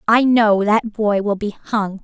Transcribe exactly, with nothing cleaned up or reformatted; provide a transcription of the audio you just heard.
I know that boy will be hung.